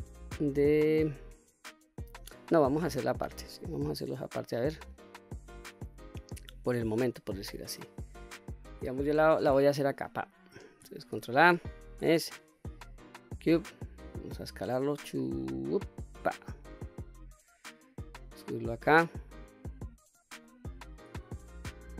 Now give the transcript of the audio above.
de... No, vamos a hacer la parte, ¿sí? Vamos a hacerlos aparte, a ver. Por el momento, por decir así. Digamos, yo la voy a hacer acá. Entonces, control A, S, Cube. Vamos a escalarlo. Chupa. Subirlo acá.